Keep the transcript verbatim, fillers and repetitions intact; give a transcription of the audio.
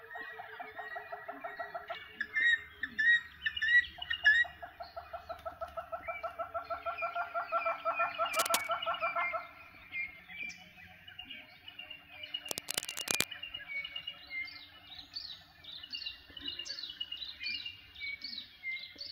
(no speech)